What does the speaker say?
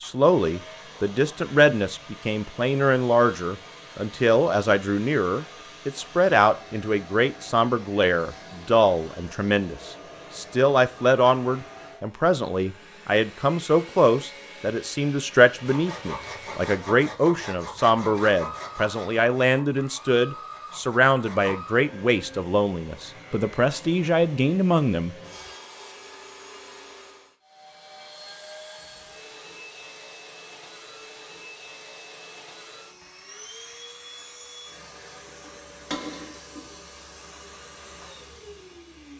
Slowly, the distant redness became plainer and larger, until, as I drew nearer, it spread out into a great somber glare, dull and tremendous. Still I fled onward, and presently I had come so close that it seemed to stretch beneath me, like a great ocean of somber red. Presently I landed and stood, surrounded by a great waste of loneliness. But the prestige I had gained among them